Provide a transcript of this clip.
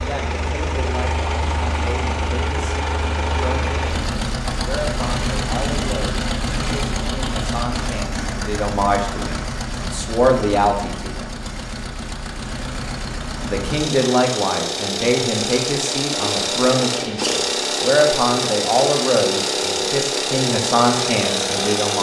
did homage to him, swore lealty to him. The king did likewise, and bade him take his seat on the throne of Egypt. Whereupon they all arose and kissed King Hassan's hand and did homage.